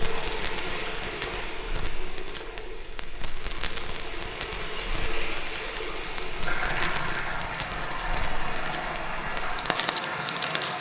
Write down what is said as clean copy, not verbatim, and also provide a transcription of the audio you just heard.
(no speech)